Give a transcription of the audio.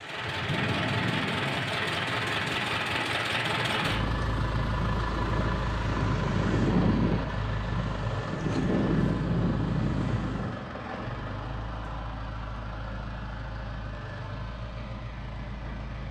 (no speech)